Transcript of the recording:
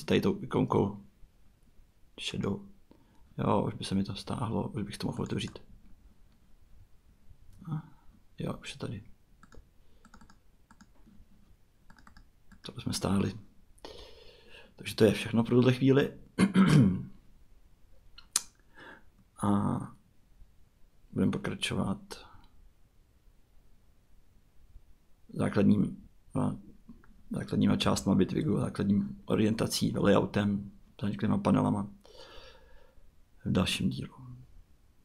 tady tou ikonkou shadow. Jo, už by se mi to stáhlo, už bych to mohl otevřít. Jo, už je tady. To jsme stáhli. Takže to je všechno pro tuhle chvíli. A budeme pokračovat základníma částma Bitwigu, základním orientací, layoutem, zaniklýma panelama v dalším dílu.